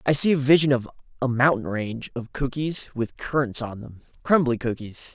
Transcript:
I see a vision of a mountain range of cookies with currants on them. Crumbly cookies.